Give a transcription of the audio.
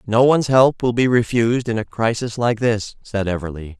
"No one's help will be refused in a crisis like this," said Everly.